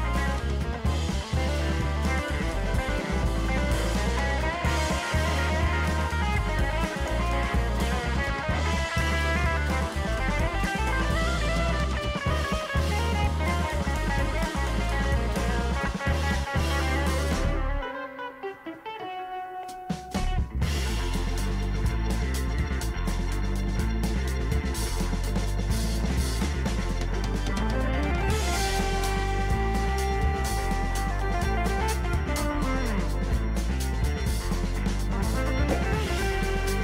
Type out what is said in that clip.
(no speech)